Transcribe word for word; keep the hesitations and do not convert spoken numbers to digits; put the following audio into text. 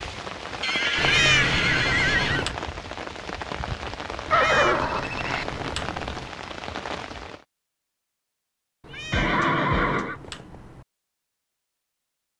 (no speech)